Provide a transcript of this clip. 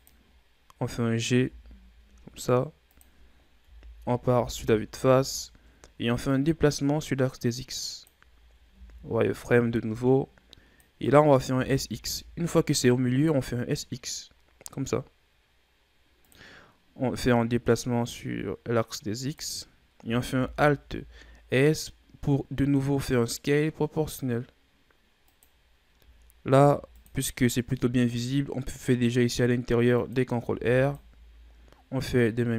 On fait un G, comme ça. On part sur la vue de face. Et on fait un déplacement sur l'axe des X. Wireframe de nouveau. Et là, on va faire un SX. Une fois que c'est au milieu, on fait un SX. Comme ça. On fait un déplacement sur l'axe des X. Et on fait un Alt S pour de nouveau faire un scale proportionnel. Là, puisque c'est plutôt bien visible, on peut faire déjà ici à l'intérieur des CTRL R. On fait des mêmes